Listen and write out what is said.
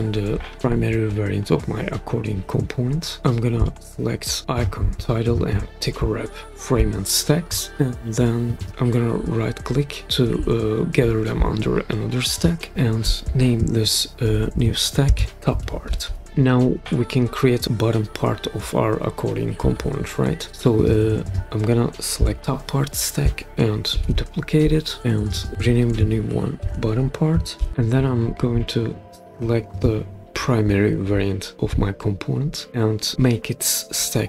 the primary variant of my accordion component, I'm gonna select icon, title and ticker wrap, frame and stacks, and then I'm gonna right click to gather them under another stack and name this new stack top part. Now we can create a bottom part of our accordion component, right? So I'm gonna select top part stack and duplicate it and rename the new one bottom part, and then I'm going to select the primary variant of my component and make its stack